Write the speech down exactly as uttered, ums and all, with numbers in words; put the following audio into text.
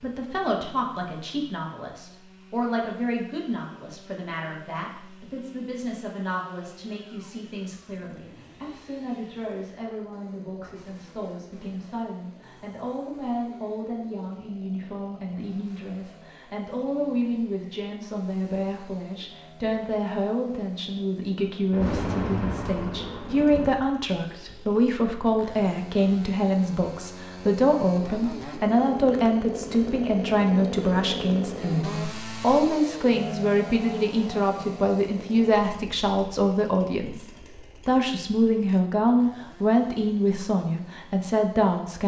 But the fellow talked like a cheap novelist, or like a very good novelist for the matter of that, if it's the business of a novelist to make you see things clearly. As soon as it rose, everyone in the boxes and stalls became silent, and all the men, old and young, in uniform and evening dress, and all the women with gems on their bare flesh, turned their whole attention with eager curiosity to the stage. During the entr'acte, a whiff of cold air came into Hélène's box, the door opened, and Anatole entered stooping and trying not to brush Kate's head. All these things were repeatedly interrupted by the enthusiastic shouts of the audience. Dasha, smoothing her gown, went in with Sónya and sat down,